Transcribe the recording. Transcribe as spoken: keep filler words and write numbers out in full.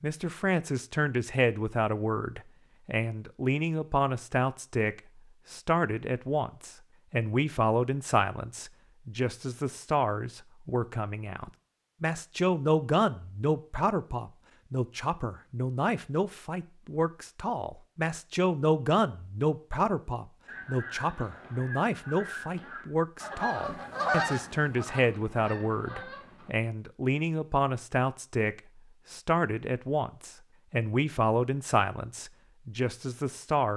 Mister Francis turned his head without a word, and, leaning upon a stout stick, started at once, and we followed in silence, just as the stars were coming out. Mass Joe no gun, no powder pop, no chopper, no knife, no fight works tall. Mass Joe no gun, no powder pop, no chopper, no knife, no fight works tall. Francis turned his head without a word, and, leaning upon a stout stick, started at once, and we followed in silence, just as the stars